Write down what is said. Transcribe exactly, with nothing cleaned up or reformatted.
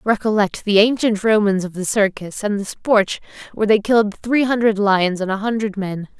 Recollect the ancient Romans of the circus and the sport, where they killed three hundred lions and a hundred men.